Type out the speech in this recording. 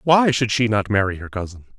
Why should she not marry her cousin?